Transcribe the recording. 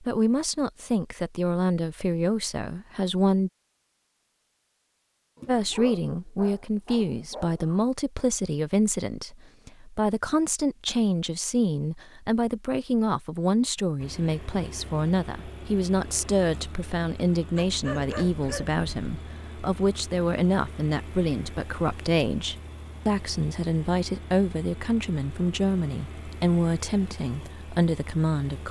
But we must not think that the Orlando Furioso has one. First reading, we are confused by the multiplicity of incident, by the constant change of scene, and by the breaking off of one story to make place for another. He was not stirred to profound indignation by the evils about him, of which there were enough in that brilliant but corrupt age. Saxons had invited over their countrymen from Germany, and were attempting, under the command of